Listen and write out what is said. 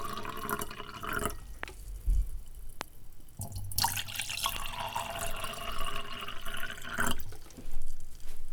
(no speech)